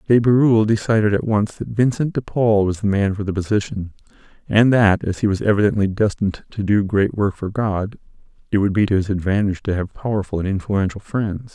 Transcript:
de Bérulle decided at once that Vincent de Paul was the man for the position, and that, as he was evidently destined to do great work for God, it would be to his advantage to have powerful and influential friends.